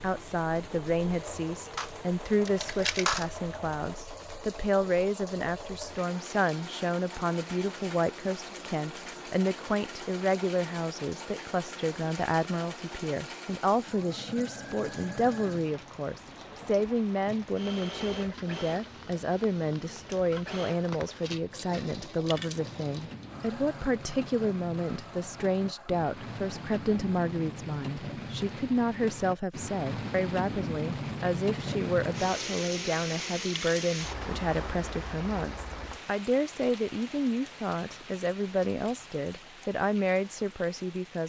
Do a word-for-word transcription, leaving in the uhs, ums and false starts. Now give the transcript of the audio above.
Outside, the rain had ceased, and through the swiftly passing clouds, the pale rays of an after-storm sun shone upon the beautiful white coast of Kent and the quaint, irregular houses that clustered round the Admiralty Pier. And all for the sheer sport and devilry, of course, saving men, women, and children from death, as other men destroy and kill animals for the excitement, the love of the thing. At what particular moment the strange doubt first crept into Marguerite's mind, she could not herself have said. Very rapidly, as if she were about to lay down a heavy burden which had oppressed her for months. I dare say that even you thought, as everybody else did, that I married Sir Percy because